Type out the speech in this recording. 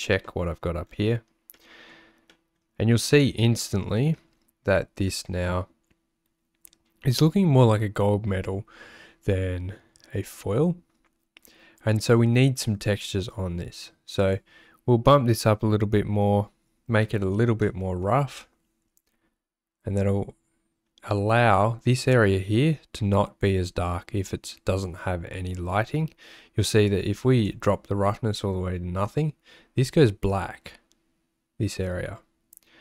check what I've got up here. And you'll see instantly that this now is looking more like a gold medal than a foil. And so we need some textures on this. So we'll bump this up a little bit more, make it a little bit more rough. And that'll allow this area here to not be as dark if it doesn't have any lighting. You'll see that if we drop the roughness all the way to nothing, this goes black, this area.